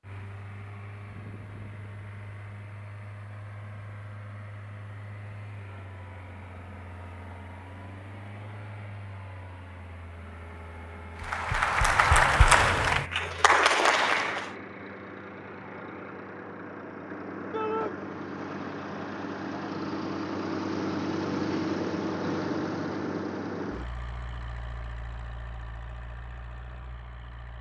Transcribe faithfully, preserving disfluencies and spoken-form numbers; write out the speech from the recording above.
(no speech)